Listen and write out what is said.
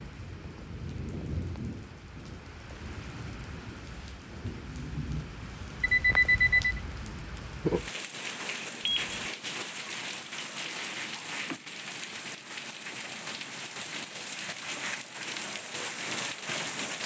(no speech)